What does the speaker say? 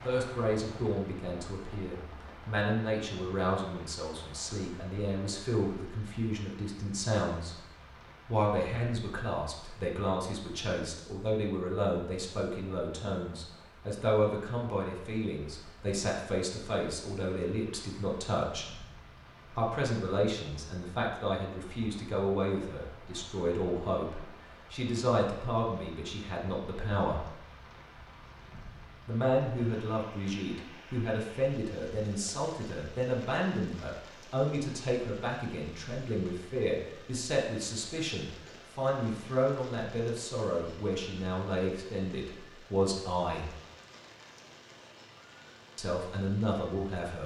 First rays of dawn began to appear. Man and nature were rousing themselves from sleep, and the air was filled with the confusion of distant sounds. While their hands were clasped, their glances were chaste. Although they were alone, they spoke in low tones. As though overcome by their feelings, they sat face to face, although their lips did not touch. Our present relations, and the fact that I had refused to go away with her, destroyed all hope. She desired to pardon me, but she had not the power. The man who had loved Brigitte, who had offended her, then insulted her, then abandoned her, only to take her back again, trembling with fear, beset with suspicion, finally thrown on that bed of sorrow where she now lay extended, was I. And another will have her.